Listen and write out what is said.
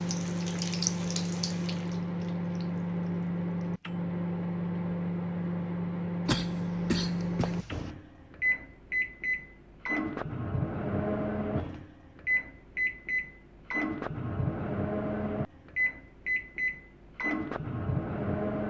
(no speech)